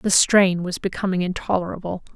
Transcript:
The strain was becoming intolerable.